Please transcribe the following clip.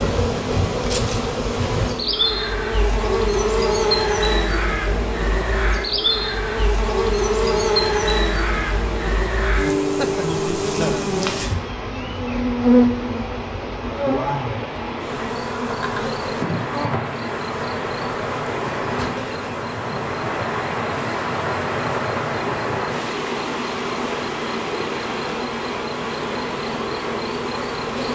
(no speech)